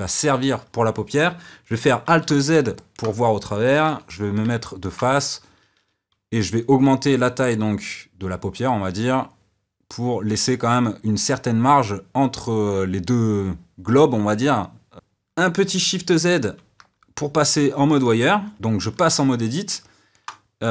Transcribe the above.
va servir pour la paupière. Je vais faire Alt Z pour voir au travers. Je vais me mettre de face et je vais augmenter la taille donc de la paupière, on va dire, pour laisser quand même une certaine marge entre les deux globes, on va dire. Un petit Shift Z pour passer en mode wire. Donc je passe en mode edit.